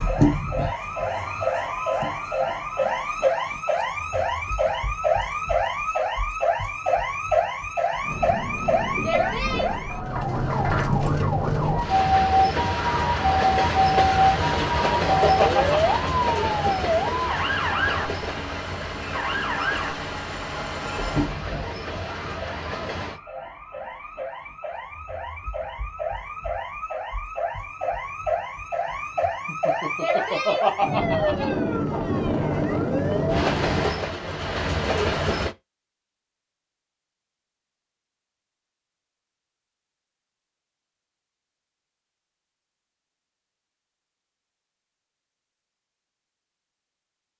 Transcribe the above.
(no speech)